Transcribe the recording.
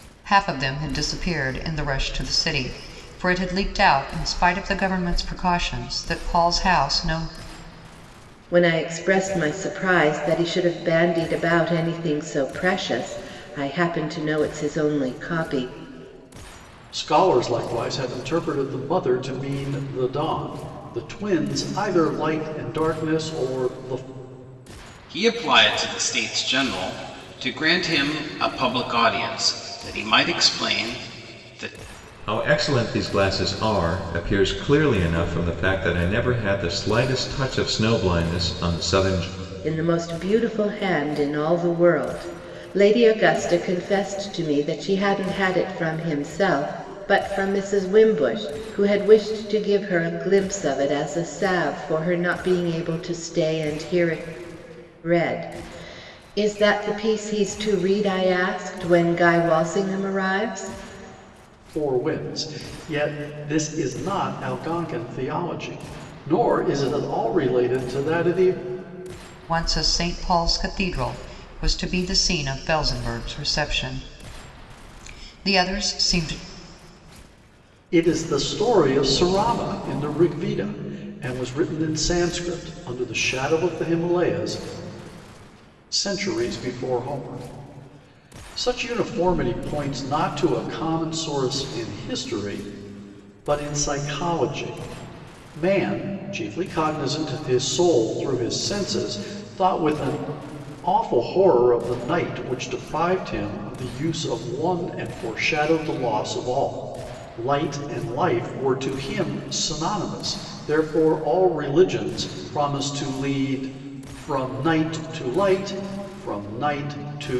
Half of them had disappeared in the rush to the city, for it had leaked out, in spite of the government's precautions, that Paul's house When I expressed my surprise that he should have bandied about anything so precious, I happen to know it's his only copy. Scholars likewise have interpreted the mother to mean the dawn, the twins either light and darkness or the... He applied to the States General to grant him a public audience, that he might explain that how excellent these glasses are appears clearly enough from the fact that I never had the slightest touch of snow blindness on the southern... In the most beautiful hand in all the world. Lady Augusta confessed to me that she hadn't had it from himself, but from Mrs. Wimbush, who had wished to give her a glimpse of it as a salve for her not being able to stay and hear it read. Is that the piece he's to read, I asked, when Guy Walsingham arrives? 4 winds. Yet this is not Algonquin theology, nor is it at all related to that of the... Once as St. Paul's Cathedral was to be the scene of Felsenburgh's reception. The others seemed to... It is the story of Sarava in the Rig Veda, and was written in Sanskrit under the shadow of the Himalayas centuries before Homer. Such uniformity points not to a common source in history, but in psychology. Man, chiefly cognizant of his soul through his senses, thought with an awful horror of the night which deprived him of the use of one and foreshadowed the loss of all. Light and life were to him synonymous, therefore all religions promise to lead from night to light, from night to...